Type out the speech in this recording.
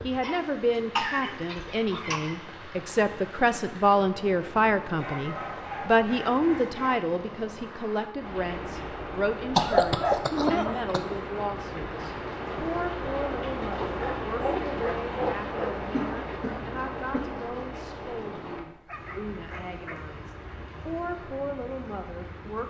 He had never been captain of anything except the Crescent Volunteer Fire Company, but he owned the title because he collected rents, wrote insurance, and meddled with lawsuits. Poor little mother, working away after the war, and I've got to go and scold you, Luna agonized. Poor little mother, working